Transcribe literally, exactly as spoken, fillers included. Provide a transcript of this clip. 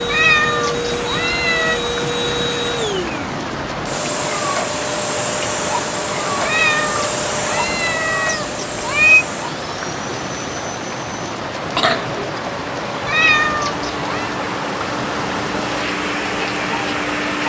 (no speech)